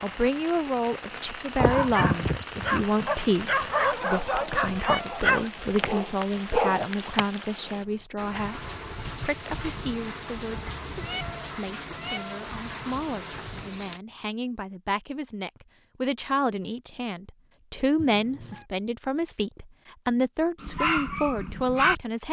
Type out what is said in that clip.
I'll bring you a roll of chickerberry lozenges if you want tease," whispered kind-hearted Billy, with a consoling pat on the crown of his shabby straw hat. He pricked up his ears at the word teasel, laid his finger on a smaller cat of a man hanging by the back of his neck, with a child in each hand, 2 men suspended from his feet, and the third swinging forward to alight on his head.